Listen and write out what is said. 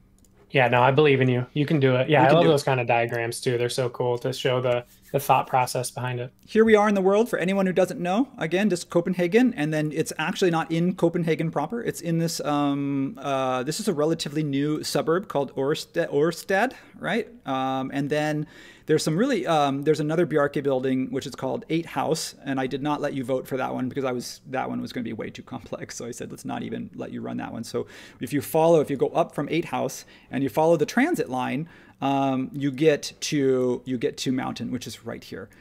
Yeah, no, I believe in you. You can do it. Yeah, I love those kind of diagrams too. They're so cool to show the thought process behind it. Here we are in the world for anyone who doesn't know. Again, just Copenhagen, and then it's actually not in Copenhagen proper. It's in this, this is a relatively new suburb called Ørsted, right? And then there's some really, there's another Bjarke building, which is called 8 House. And I did not let you vote for that one because that one was going to be way too complex. So I said, let's not even let you run that one. So if you go up from 8 House and you follow the transit line, you get to Mountain, which is right here.